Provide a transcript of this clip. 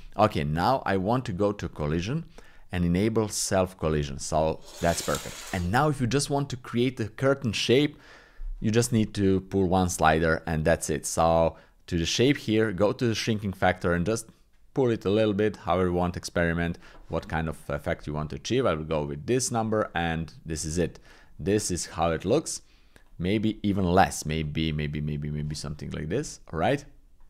Okay, now I want to go to collision and enable self collision. So that's perfect. And now if you just want to create the curtain shape, you just need to pull one slider and that's it. So to the shape here, go to the shrinking factor and just pull it a little bit, however you want, experiment what kind of effect you want to achieve. I will go with this number and this is it. This is how it looks. Maybe even less, maybe something like this, all right?